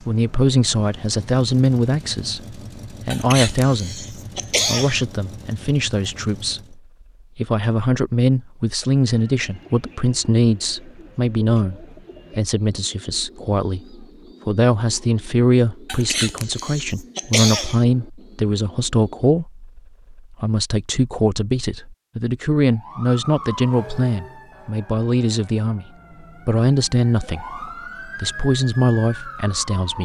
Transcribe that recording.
when the opposing side has 1,000 men with axes, and I 1,000. I'll rush at them and finish those troops. If I have 100 men with slings in addition, what the prince needs may be known, answered Mentezufis quietly, for thou hast the inferior priestly consecration. When on a plain there is a hostile corps, I must take 2 corps to beat it. But the Decurion knows not the general plan made by leaders of the army. But I understand nothing. This poisons my life and astounds me.